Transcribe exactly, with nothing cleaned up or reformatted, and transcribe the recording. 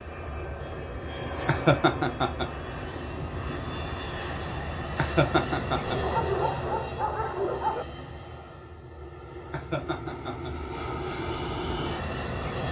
(no speech)